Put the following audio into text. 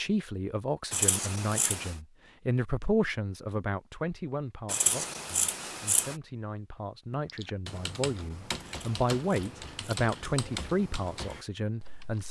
chiefly of oxygen and nitrogen, in the proportions of about 21 parts of oxygen and 79 parts nitrogen by volume, and by weight about 23 parts oxygen and